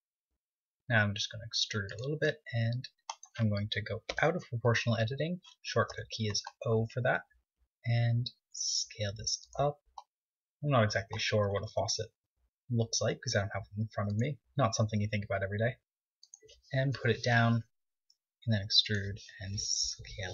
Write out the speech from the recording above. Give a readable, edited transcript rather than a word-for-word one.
Now I'm just going to extrude a little bit, and I'm going to go out of proportional editing. Shortcut key is O for that, and scale this up. I'm not exactly sure what a faucet looks like because I don't have it in front of me. Not something you think about every day. And put it down, and then extrude and scale